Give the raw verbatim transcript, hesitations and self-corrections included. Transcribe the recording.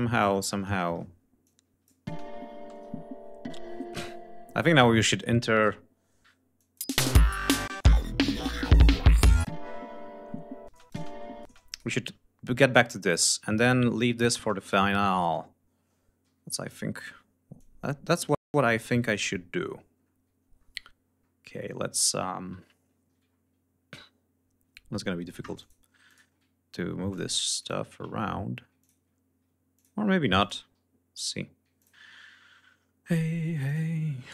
Somehow, somehow. I think now we should enter... We should get back to this, and then leave this for the final. That's, I think... That, that's what, what I think I should do. Okay, let's... Um, that's gonna be difficult to move this stuff around. Or maybe not. Let's see. Hey, hey.